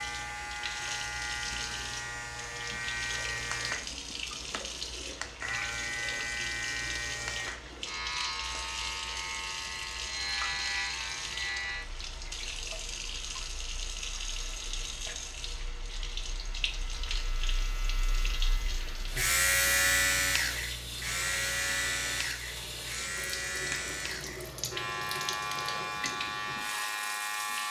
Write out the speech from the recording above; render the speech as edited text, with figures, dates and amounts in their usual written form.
(no speech)